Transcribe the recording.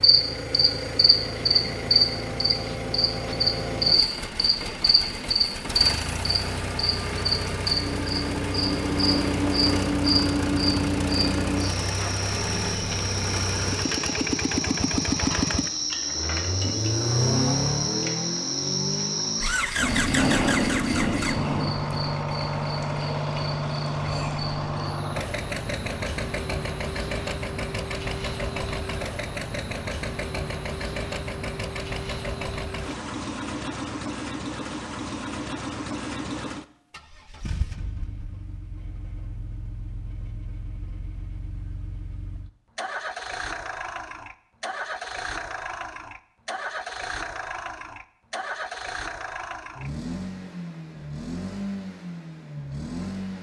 (no speech)